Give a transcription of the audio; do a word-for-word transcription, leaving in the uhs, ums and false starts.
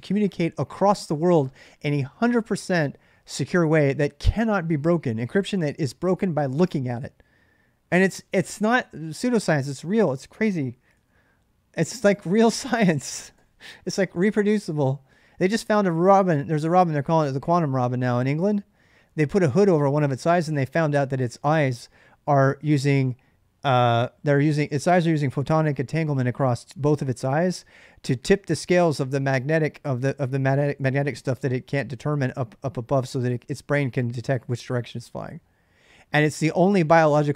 communicate across the world in a one hundred percent secure way that cannot be broken. Encryption that is broken by looking at it. And it's it's not pseudoscience. It's real. It's crazy. It's like real science. It's like reproducible. They just found a robin. There's a robin. They're calling it the quantum robin now in England. They put a hood over one of its eyes, and they found out that its eyes are using, uh, they're using, its eyes are using photonic entanglement across both of its eyes to tip the scales of the magnetic, of the, of the magnetic, magnetic stuff that it can't determine up, up above, so that it, its brain can detect which direction it's flying. And it's the only biological